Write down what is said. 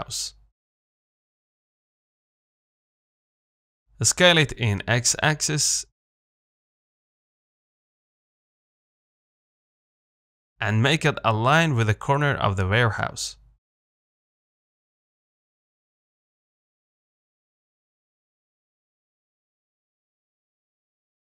house. Scale it in x-axis and make it align with the corner of the warehouse.